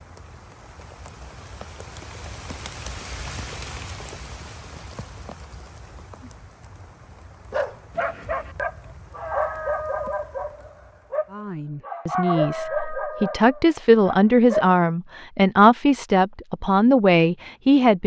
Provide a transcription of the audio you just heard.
His knees. He tucked his fiddle under his arm, and off he stepped upon the way he had been